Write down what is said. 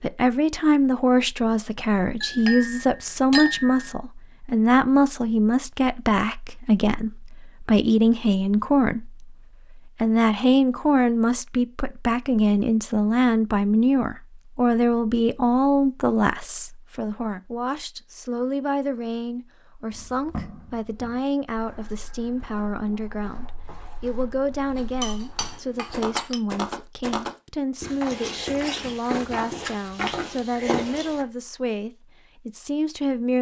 But every time the horse draws the carriage, he uses up so much muscle, and that muscle he must get back again by eating hay and corn. And that hay and corn must be put back again into the land by manure, or there will be all the less for the horse, washed slowly by the rain, or sunk by the dying out of the steam power underground. It will go down again to the place from whence it came. And smooth it shears the long grass down, so that in the middle of the swathe it seems to have merely